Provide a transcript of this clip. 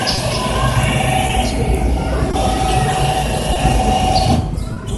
(no speech)